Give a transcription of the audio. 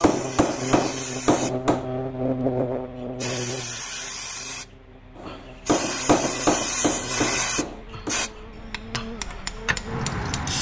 (no speech)